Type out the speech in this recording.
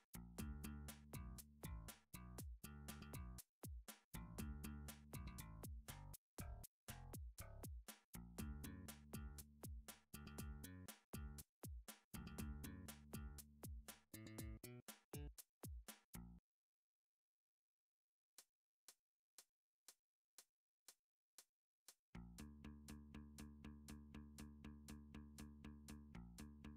(no speech)